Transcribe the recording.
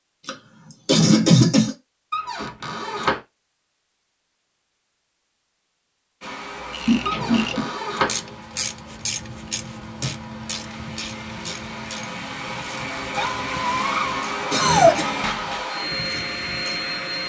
(no speech)